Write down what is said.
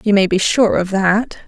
You may be sure of that.